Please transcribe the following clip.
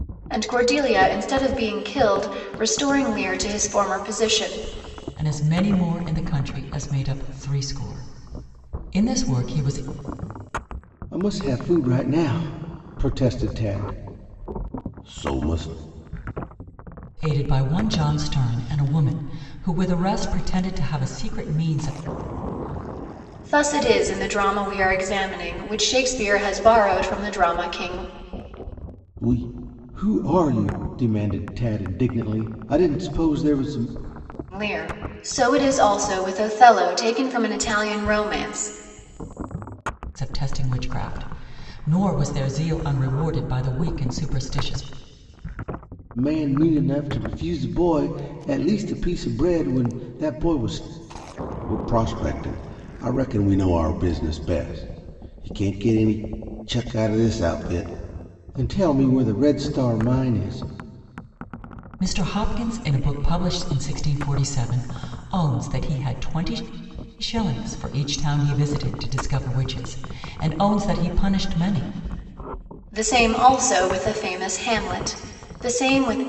And Cordelia, instead of being killed, restoring Lear to his former position. And as many more in the country as made up 80. In this work he was... I must have food right now, protested Tad. So must... Aided by one John Stern and a woman, who with the rest pretended to have a secret means of... Thus it is in the drama we are examining, which Shakespeare has borrowed from the drama King... Who are you? Demanded Tad indignantly. I didn't suppose there was some... Lear. So it is also with Othello, taken from an Italian romance. Of testing witchcraft, nor was their zeal unrewarded by the weak and superstitious. Man mean enough to refuse the boy at least a piece of bread when that boy was... We're prospecting. I reckon we know our business best. You can't get any chuck out of this outfit. Then tell me where the Red Star Mine is. Mr. Hopkins, in a book published in 1647, owns that he had 20 shillings for each town he visited to discover witches, and owns that he punished many. The same also with the famous Hamlet. The same with